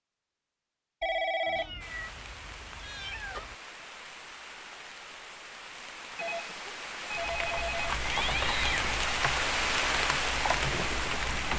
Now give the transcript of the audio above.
(no speech)